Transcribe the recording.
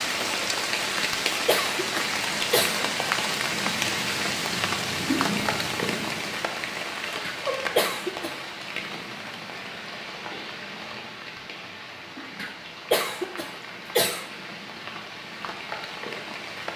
(no speech)